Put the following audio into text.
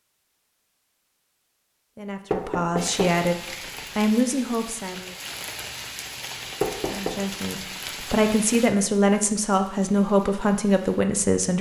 Then after a pause, she added, I am losing hope, sadly. Gently. But I can see that Mr. Lennox himself has no hope of hunting up the witnesses under